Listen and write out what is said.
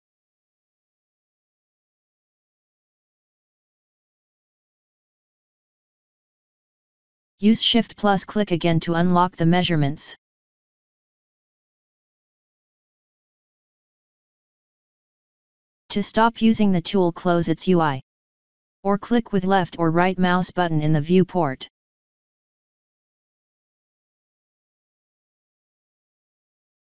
Use Shift plus click again to unlock the measurements. To stop using the tool, close its UI. Or click with left or right mouse button in the viewport.